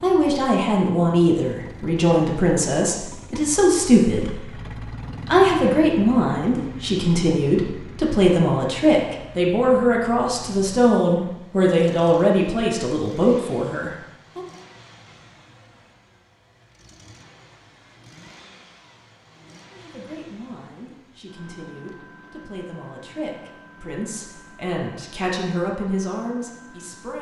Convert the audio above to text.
I wish I hadn't one either, rejoined the princess. It is so stupid. I have a great mind, she continued, to play them all a trick. They bore her across to the stone, where they had already placed a little boat for her. She continued, to play them all a trick, Prince, and catching her up in his arms, he sprang.